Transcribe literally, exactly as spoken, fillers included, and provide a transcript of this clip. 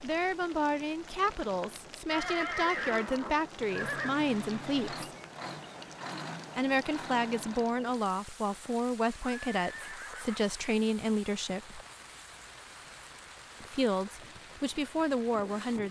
They're bombarding capitals, smashing up dockyards and factories, mines and fleets. An American flag is borne aloft while four West Point cadets suggest training and leadership. Fields, which before the war were hundreds